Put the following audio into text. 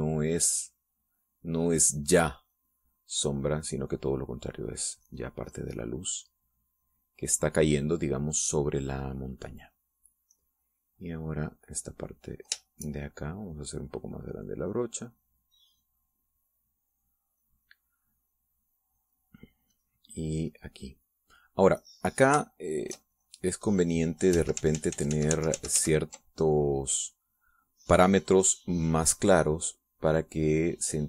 no es ya sombra, sino que todo lo contrario, es ya parte de la luz que está cayendo, digamos, sobre la montaña. Y ahora esta parte de acá, vamos a hacer un poco más grande la brocha. Y aquí. Ahora, acá es conveniente de repente tener ciertos parámetros más claros para que se